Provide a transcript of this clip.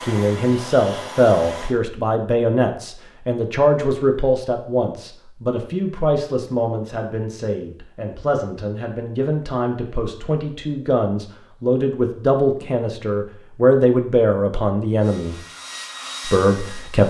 Keenan himself fell, pierced by bayonets, and the charge was repulsed at once. But a few priceless moments had been saved, and Pleasanton had been given time to post 22 guns loaded with double canister where they would bear upon the enemy. Berg kept